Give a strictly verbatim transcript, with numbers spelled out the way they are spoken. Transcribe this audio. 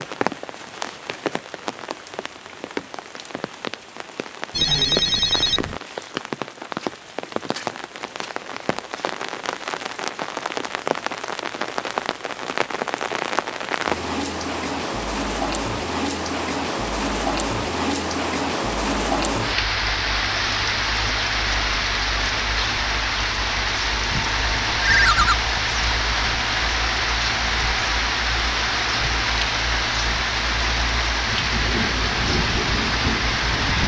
(no speech)